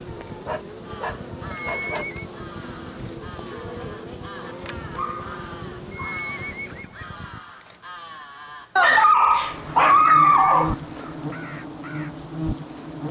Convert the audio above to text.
(no speech)